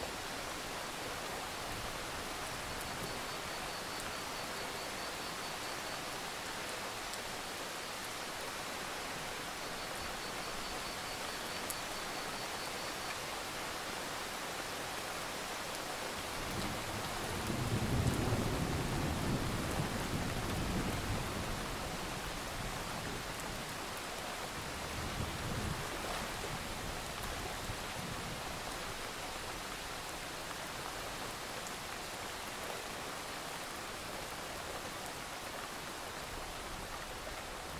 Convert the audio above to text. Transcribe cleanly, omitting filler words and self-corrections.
(no speech)